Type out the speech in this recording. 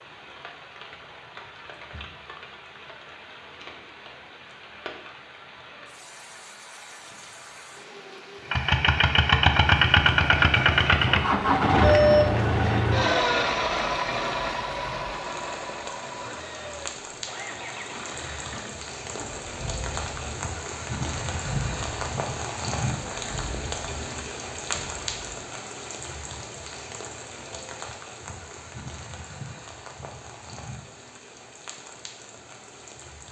(no speech)